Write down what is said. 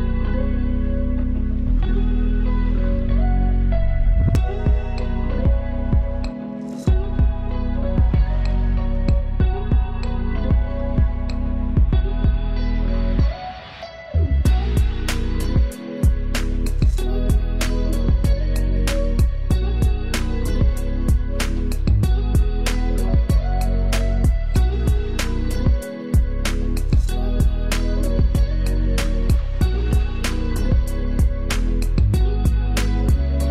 (no speech)